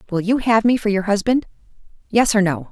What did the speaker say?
Will you have me for your husband? Yes or no?